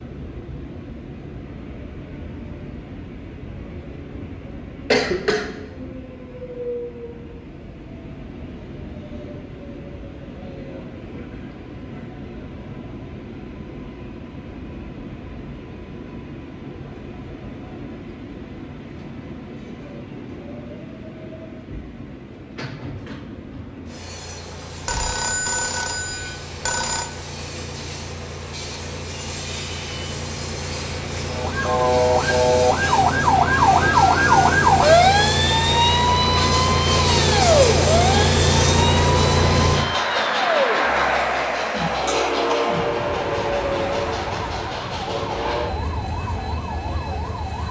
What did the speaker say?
(no speech)